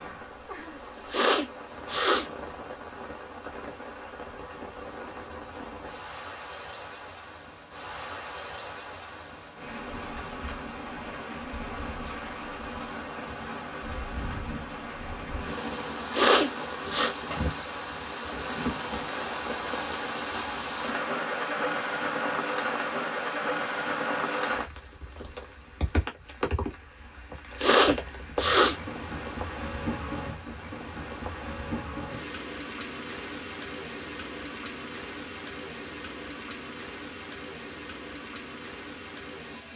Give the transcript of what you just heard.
(no speech)